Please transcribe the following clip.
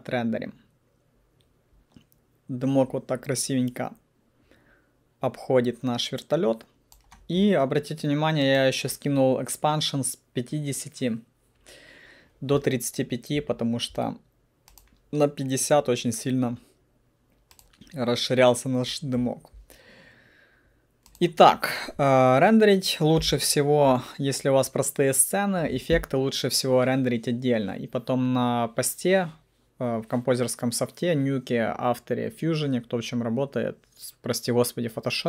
отрендерим. Дымок вот так красивенько обходит наш вертолет. И обратите внимание, я еще скинул expansion с 50 до 35, потому что на 50 очень сильно расширялся наш дымок. Итак, рендерить лучше всего, если у вас простые сцены, эффекты лучше всего рендерить отдельно. И потом на посте, в композерском софте, Nuke, After, Fusion, кто в чем работает, прости господи, Photoshop.